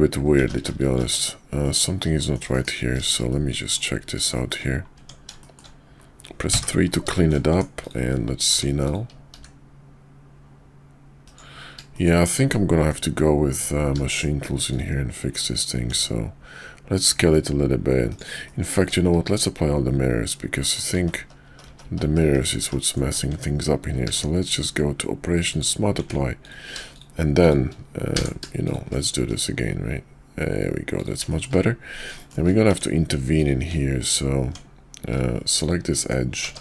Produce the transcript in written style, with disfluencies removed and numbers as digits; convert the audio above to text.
bit weirdly, to be honest. Something is not right here, so let me just check this out here. Press 3 to clean it up, and let's see now. Yeah, I think I'm gonna have to go with machine tools in here and fix this thing, so let's scale it a little bit. In fact, you know what, let's apply all the mirrors, because I think the mirrors is what's messing things up in here. So let's just go to operations, multiply, and then, you know, let's do this again, right? There we go, that's much better. And we're gonna have to intervene in here, so select this edge,